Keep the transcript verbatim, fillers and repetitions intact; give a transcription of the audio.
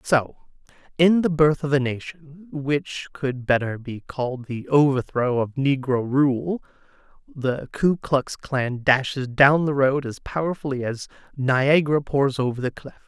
So, in The Birth of a Nation, which could better be called the overthrow of Negro rule, the Ku Klux Klan dashes down the road as powerfully as Niagara pours over the cliff.